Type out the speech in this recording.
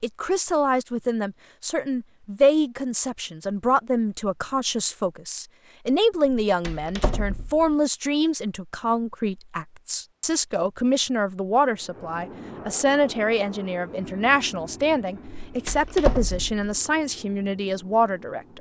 It crystallized within them certain vague conceptions and brought them to a cautious focus, enabling the young men to turn formless dreams into concrete acts. Cisco, commissioner of the water supply, a sanitary engineer of international standing, accepted a position in the science community as water director.